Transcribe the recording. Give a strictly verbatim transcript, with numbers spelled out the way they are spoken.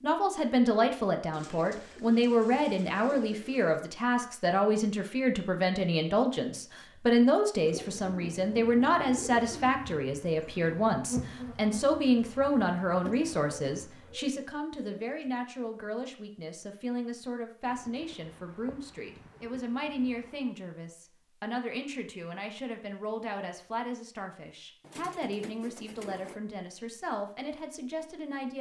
Novels had been delightful at Downport when they were read in hourly fear of the tasks that always interfered to prevent any indulgence. But in those days, for some reason, they were not as satisfactory as they appeared once, and so being thrown on her own resources, she succumbed to the very natural girlish weakness of feeling a sort of fascination for Broome Street. It was a mighty near thing, Jervis. Another inch or two, and I should have been rolled out as flat as a starfish. Had that evening received a letter from Dennis herself, and it had suggested an idea